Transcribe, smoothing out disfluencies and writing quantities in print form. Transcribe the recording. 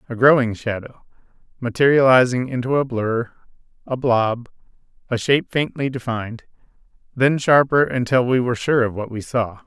a growing shadow, materializing into a blur, a blob, a shape faintly defined, then sharper until we were sure of what we saw.